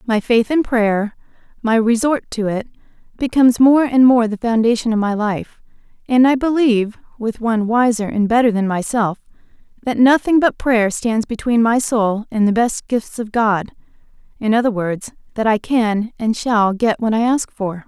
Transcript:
My faith in prayer, my resort to it, becomes more and more the foundation of my life, and I believe, with one wiser and better than myself, that nothing but prayer stands between my soul and the best gifts of God. In other words, that I can and shall get what I ask for.